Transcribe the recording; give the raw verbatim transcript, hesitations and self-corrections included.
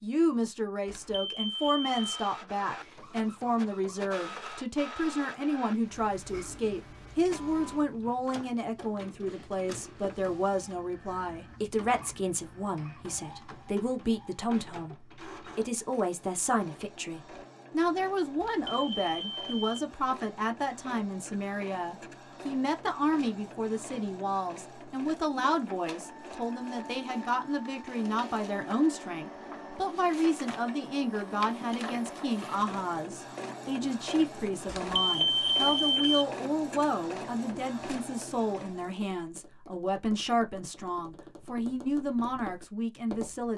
You, Mister Raystoke, and four men stop back and form the reserve to take prisoner anyone who tries to escape. His words went rolling and echoing through the place, but there was no reply. If the Redskins have won, he said, they will beat the Tom-Tom. It is always their sign of victory. Now there was one Obed, who was a prophet at that time in Samaria. He met the army before the city walls, and with a loud voice told them that they had gotten the victory not by their own strength, but by reason of the anger God had against King Ahaz. Aged chief priests of Ammon held the wheel or woe of the dead prince's soul in their hands, a weapon sharp and strong, for he knew the monarch's weak and vacillating